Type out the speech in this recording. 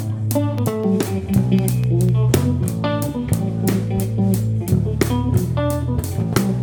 (no speech)